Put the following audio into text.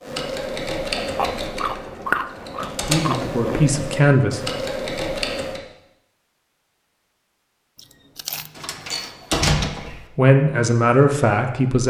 For a piece of canvas. When, as a matter of fact, he possessed